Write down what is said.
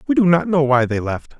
We do not know why they left.